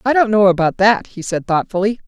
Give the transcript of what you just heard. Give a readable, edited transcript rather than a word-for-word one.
I don't know about that, he said thoughtfully.